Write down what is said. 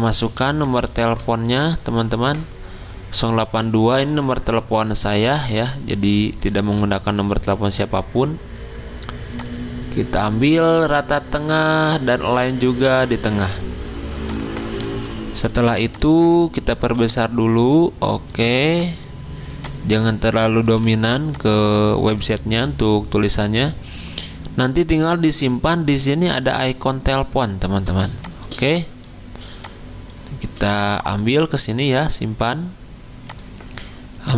Masukkan nomor teleponnya teman-teman, 082 ini nomor telepon saya ya, jadi tidak menggunakan nomor telepon siapapun. Kita ambil rata tengah dan align juga di tengah. Setelah itu kita perbesar dulu. Oke, jangan terlalu dominan ke websitenya untuk tulisannya. Nanti tinggal disimpan. Di sini ada icon telepon teman-teman. Oke, kita ambil ke sini ya, simpan.